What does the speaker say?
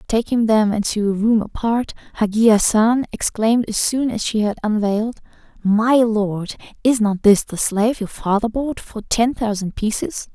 Taking them into a room apart, Hagi-San exclaimed as soon as she had unveiled, "My lord, is not this the slave your father bought for 10,000 pieces?